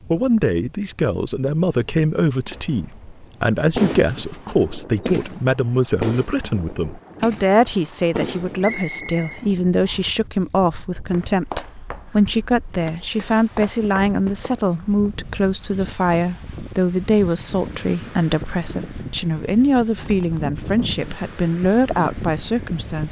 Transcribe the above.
Well, one day, these girls and their mother came over to tea. And as you guess, of course, they brought Mademoiselle Le Breton with them. How dared he say that he would love her still, even though she shook him off with contempt. When she got there, she found Bessie lying on the settle, moved close to the fire, though the day was sultry and oppressive. She knew any other feeling than friendship had been lured out by circumstance.